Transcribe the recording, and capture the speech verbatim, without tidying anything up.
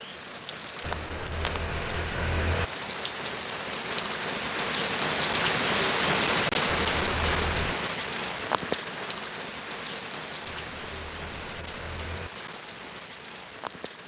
(no speech)